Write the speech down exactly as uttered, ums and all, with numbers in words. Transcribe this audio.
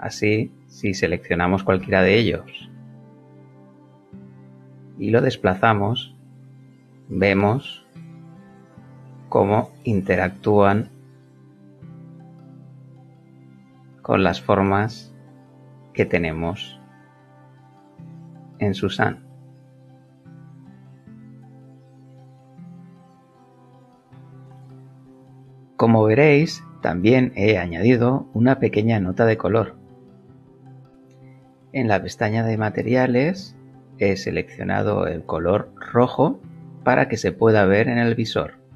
Así, si seleccionamos cualquiera de ellos y lo desplazamos, vemos cómo interactúan con las formas que tenemos en Susan. Como veréis, también he añadido una pequeña nota de color. En la pestaña de materiales he seleccionado el color rojo para que se pueda ver en el visor.